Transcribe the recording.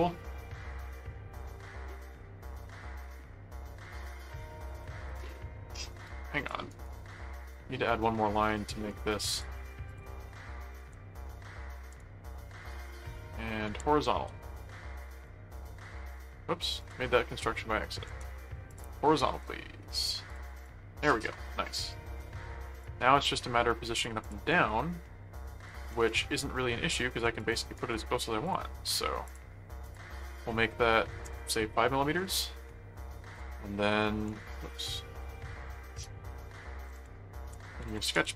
Hang on. Need to add one more line to make this. And horizontal. Oops, made that construction by accident. Horizontal, please. There we go. Nice. Now it's just a matter of positioning it up and down, which isn't really an issue because I can basically put it as close as I want. So we'll make that, say, 5 millimeters. And then, oops. And your sketch